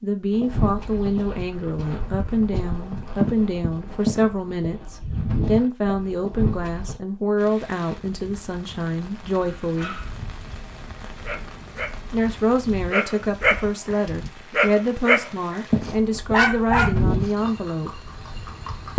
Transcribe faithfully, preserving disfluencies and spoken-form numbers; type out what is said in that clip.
The bee fought the window angrily, up and down, up and down, for several minutes, then found the open glass and whirled out into the sunshine joyfully. Nurse Rosemary took up the first letter, read the postmark, and described the writing on the envelope.